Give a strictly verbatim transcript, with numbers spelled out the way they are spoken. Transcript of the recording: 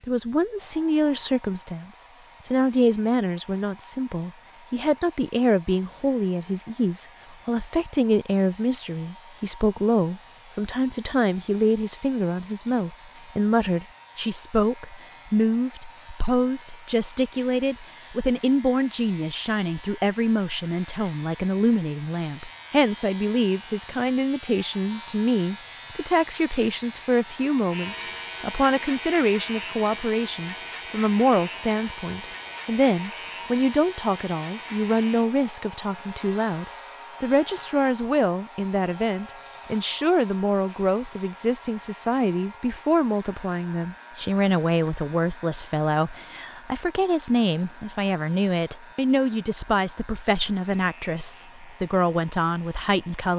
There was one singular circumstance. Thénardier's manners were not simple. He had not the air of being wholly at his ease, while affecting an air of mystery. He spoke low. From time to time he laid his finger on his mouth, and muttered. She spoke, moved, posed, gesticulated, with an inborn genius shining through every motion and tone like an illuminating lamp. Hence, I believe, his kind invitation to me to tax your patience for a few moments upon a consideration of cooperation from a moral standpoint. And then, when you don't talk at all, you run no risk of talking too loud. The registrars will, in that event, ensure the moral growth of existing societies before multiplying them. She ran away with a worthless fellow. I forget his name, if I ever knew it. I know you despise the profession of an actress, the girl went on with heightened color.